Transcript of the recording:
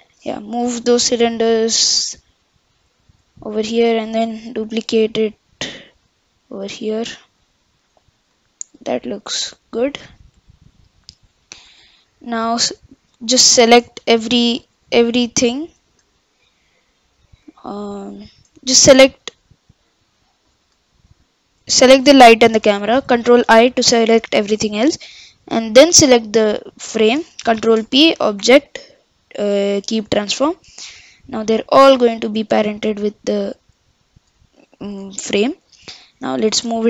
Yeah, move those cylinders over here and then duplicate it over here. That looks good. Now just select everything. Just select the light and the camera. Control I to select everything else, and then select the frame. Control P, object, keep transform. Now they're all going to be parented with the frame. Now let's move